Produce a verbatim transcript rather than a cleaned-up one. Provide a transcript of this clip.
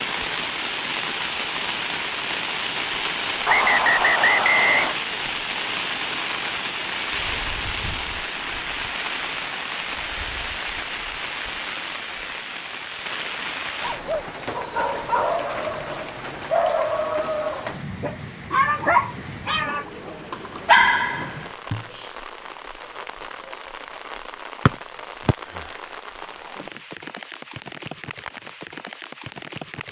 (no speech)